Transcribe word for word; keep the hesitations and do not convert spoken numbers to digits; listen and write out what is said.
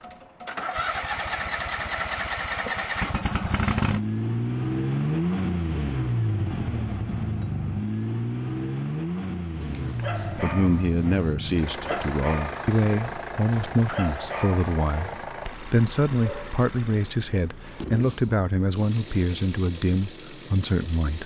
But whom he had never ceased to love. He lay almost motionless for a little while, then suddenly partly raised his head and looked about him as one who peers into a dim, uncertain light.